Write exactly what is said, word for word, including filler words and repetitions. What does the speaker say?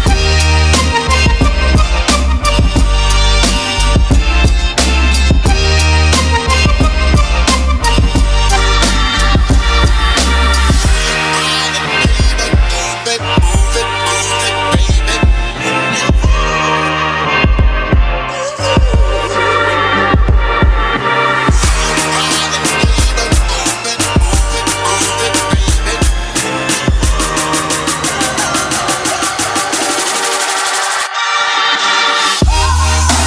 (no speech)